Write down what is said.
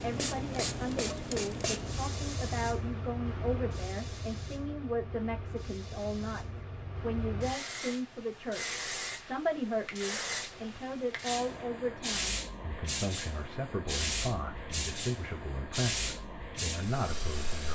everybody at Sunday school was talking about you going over there and singing with the Mexicans all night when you won't sing for the church. Somebody heard you and told it all over town. Assumption are separable in thought, indistinguishable in practice. They are not opposed in their